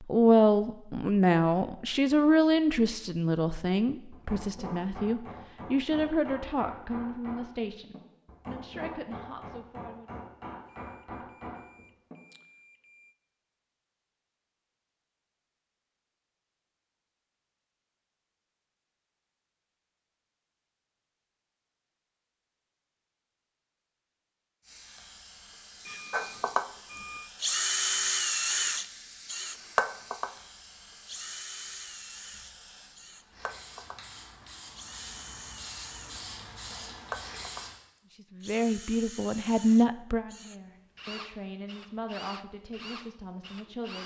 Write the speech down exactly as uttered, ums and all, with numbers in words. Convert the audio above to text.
"Well, now, she's a real interestin' little thing," persisted Matthew. "You should have heard her talk, comin' from the station. I'm sure I couldn't hop so far and would She's very beautiful and had nut brown hair. Their train and his mother offered to take Missus Thomas and the children.